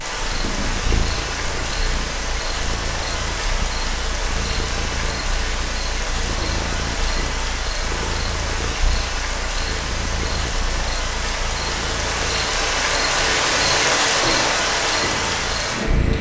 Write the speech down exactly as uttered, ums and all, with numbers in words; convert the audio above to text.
(no speech)